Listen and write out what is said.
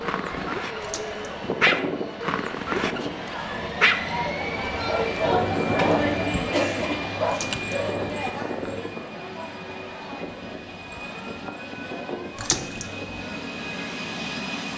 (no speech)